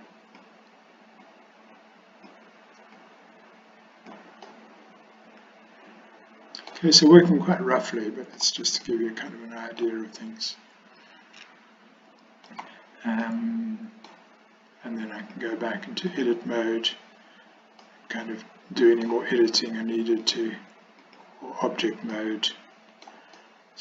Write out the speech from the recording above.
Okay, so working quite roughly, but it's just to give you kind of an idea of things. And then I can go back into edit mode, kind of do any more editing I needed to, or object mode.